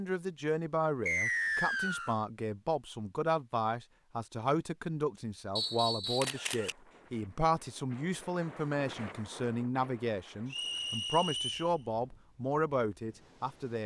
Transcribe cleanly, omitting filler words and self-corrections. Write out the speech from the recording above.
of the journey by rail, Captain Smart gave Bob some good advice as to how to conduct himself while aboard the ship. He imparted some useful information concerning navigation and promised to show Bob more about it after they